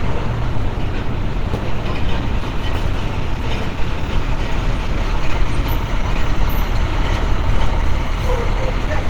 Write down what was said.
(no speech)